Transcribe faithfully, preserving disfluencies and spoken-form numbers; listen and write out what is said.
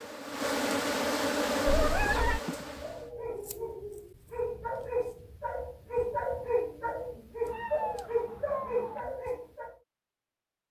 (no speech)